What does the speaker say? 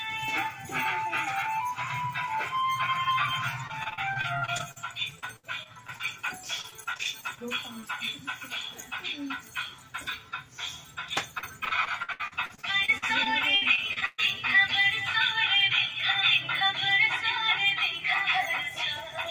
(no speech)